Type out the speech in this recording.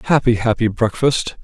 Happy breakfast.